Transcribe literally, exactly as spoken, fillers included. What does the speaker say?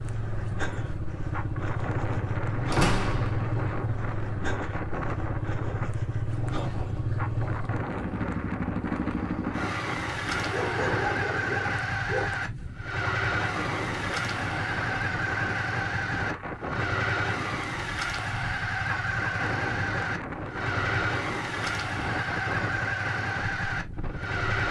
(no speech)